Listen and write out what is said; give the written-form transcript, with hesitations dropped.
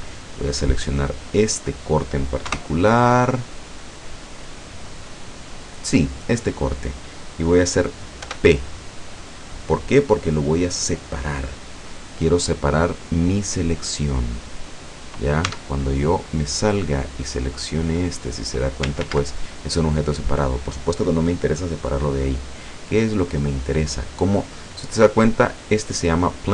Voy a seleccionar este corte en particular. Sí, este corte. Y voy a hacer P. ¿Por qué? Porque lo voy a separar. Quiero separar mi selección. Ya, cuando yo me salga y seleccione este, si se da cuenta, pues es un objeto separado. Por supuesto que no me interesa separarlo de ahí. ¿Qué es lo que me interesa? Como, si usted se da cuenta, este se llama